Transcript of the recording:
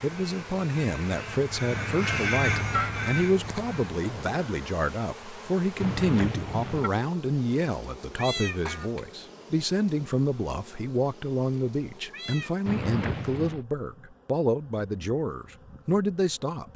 It was upon him that Fritz had first alighted, and he was probably badly jarred up, for he continued to hop around and yell at the top of his voice. Descending from the bluff, he walked along the beach and finally entered the little burg, followed by the jurors. Nor did they stop.